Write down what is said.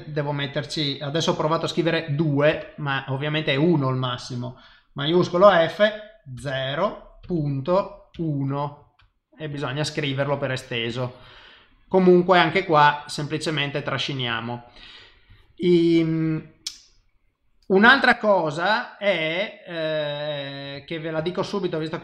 devo metterci, adesso ho provato a scrivere 2, ma ovviamente è 1 il massimo, maiuscolo F 0.1 e bisogna scriverlo per esteso. Comunque anche qua semplicemente trasciniamo. Un'altra cosa è, che ve la dico subito, visto